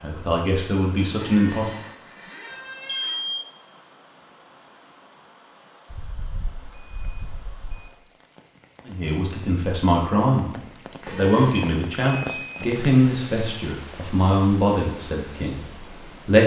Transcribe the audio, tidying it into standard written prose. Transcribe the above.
I guess there would be such an impossible... Here was to confess my crime, but they won't give me the chance. Give him this vesture of my own body, said the king. Let